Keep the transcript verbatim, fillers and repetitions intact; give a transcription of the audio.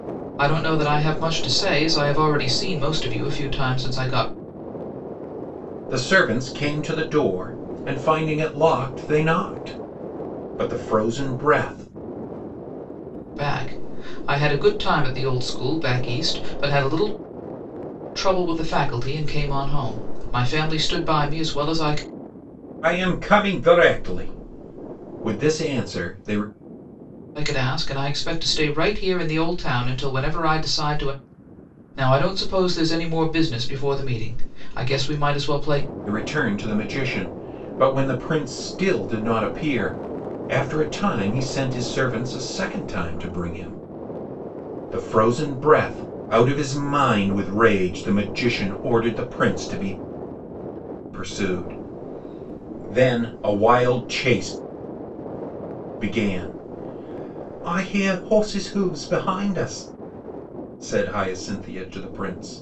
I don't know that I have much to say, as I have already seen most of you a few times since I got—" The servants came to the door, and finding it locked, they knocked. But the frozen breath— Back. I had a good time at the old school back east, but had a little trouble with the faculty and came on home. My family stood by me as well as I could. I am coming directly. With this answer, they were I could ask, and I expect to stay right here in the old town until whenever I decide to. Now, I don't suppose there's any more business before the meeting. I guess we might as well play. They returned to the magician, but when the prince still did not appear, after a time he sent his servants a second time to bring him. The frozen breath, out of his mind with rage, the magician ordered the prince to be pursued. Then a wild chase began. I hear horses' hooves behind us, said Hyacinthia to the prince.